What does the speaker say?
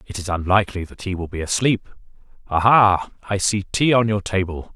It is unlikely that he will be asleep. Aha! I see tea on your table.